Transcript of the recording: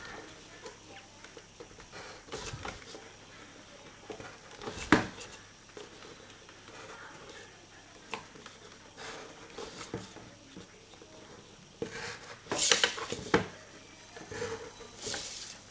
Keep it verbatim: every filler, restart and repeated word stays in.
(no speech)